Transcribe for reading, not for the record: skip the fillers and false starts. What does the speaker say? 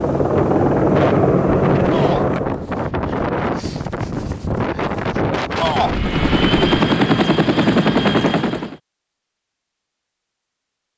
(no speech)